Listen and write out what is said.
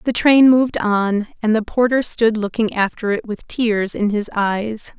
The train moved on, and the porter stood looking after it with tears in his eyes.